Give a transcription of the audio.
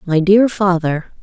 My dear father,